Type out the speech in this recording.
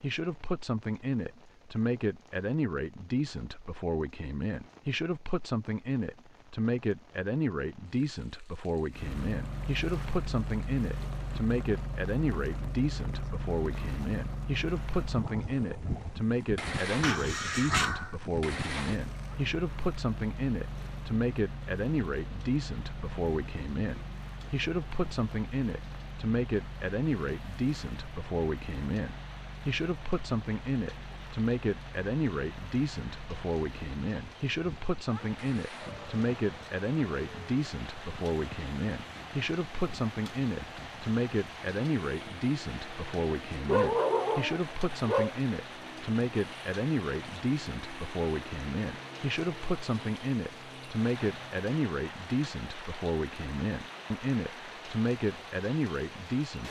He should have put something in it to make it, at any rate, decent before we came in. He should have put something in it to make it, at any rate, decent before we came in. He should have put something in it to make it, at any rate, decent before we came in. He should have put something in it to make it, at any rate, decent before we came in. He should have put something in it to make it, at any rate, decent before we came in. He should have put something in it to make it, at any rate, decent before we came in. He should have put something in it to make it, at any rate, decent before we came in. He should have put something in it to make it, at any rate, decent before we came in. He should have put something in it to make it, at any rate, decent before we came in. He should have put something in it to make it, at any rate, decent before we came in. He should have put something in it to make it, at any rate, decent before we came in. In it to make it, at any rate, decent